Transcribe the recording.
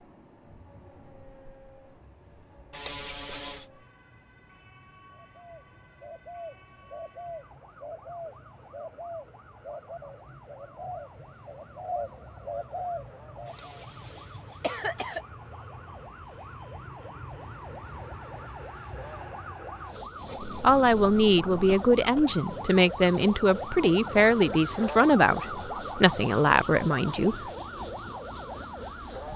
All I will need will be a good engine to make them into a fairly decent runabout. Nothing elaborate, mind you.